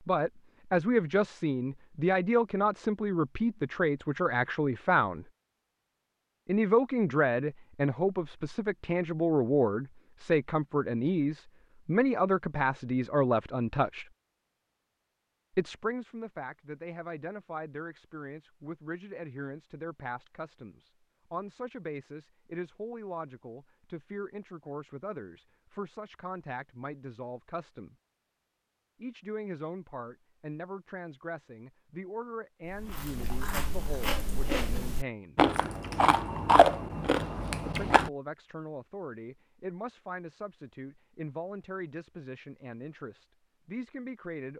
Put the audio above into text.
But, as we have just seen, the ideal cannot simply repeat the traits which are actually found. In evoking dread and hope of specific tangible reward, say comfort and ease, many other capacities are left untouched. It springs from the fact that they have identified their experience with rigid adherence to their past customs. On such a basis, it is wholly logical to fear intercourse with others, for such contact might dissolve custom. Each doing his own part, and never transgressing, the order and unity of the whole which is maintained. The principle of external authority, it must find a substitute in voluntary disposition and interest. These can be created